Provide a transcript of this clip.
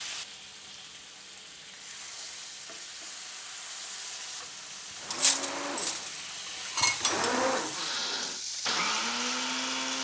(no speech)